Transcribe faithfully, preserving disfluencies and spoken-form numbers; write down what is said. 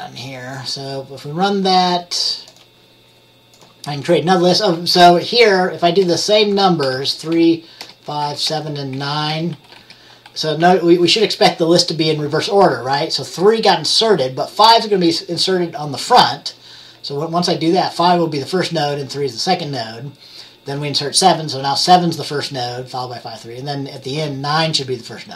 here. So if we run that, I can create another list. Oh, so here, if I do the same numbers, three, five, seven, and nine, so no, we, we should expect the list to be in reverse order, right? So three got inserted, but five is going to be inserted on the front. So once I do that, five will be the first node and three is the second node. Then we insert seven, so now seven's the first node, followed by five, three. And then at the end, nine should be the first node.